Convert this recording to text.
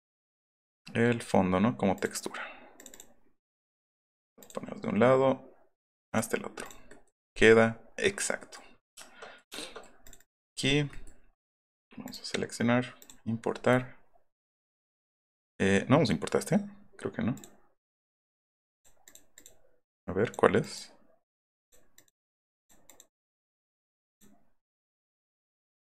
el fondo, ¿no? Como textura. Lo ponemos de un lado hasta el otro. Queda exacto. Aquí vamos a seleccionar, importar. No vamos a importar este, creo que no. A ver, ¿cuál es?